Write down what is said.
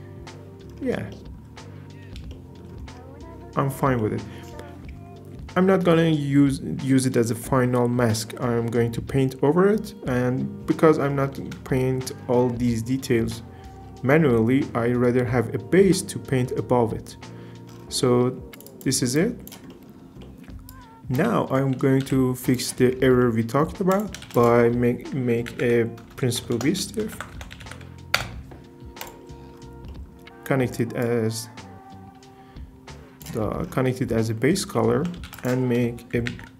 Yeah, I'm fine with it. I'm not gonna use it as a final mask. I'm going to paint over it, and because I'm not paint all these details manually, I rather have a base to paint above it. So this is it. Now I'm going to fix the error we talked about by make a principal V-stiff, connect it as a base color, and make a